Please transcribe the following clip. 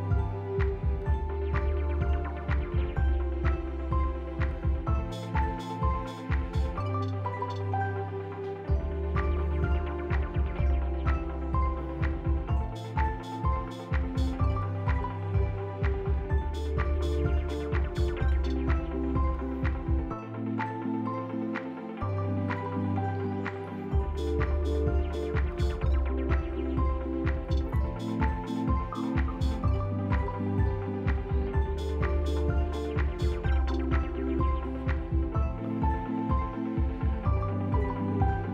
(no speech)